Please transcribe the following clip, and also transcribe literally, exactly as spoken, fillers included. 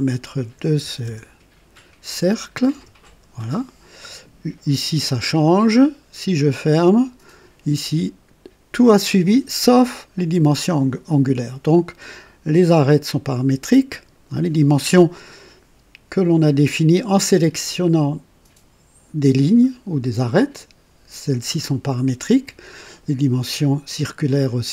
Mettre deux cercles, voilà. Ici ça change, si je ferme, ici tout a suivi sauf les dimensions angulaires. Donc les arêtes sont paramétriques, hein, les dimensions que l'on a définies en sélectionnant des lignes ou des arêtes, celles-ci sont paramétriques, les dimensions circulaires aussi.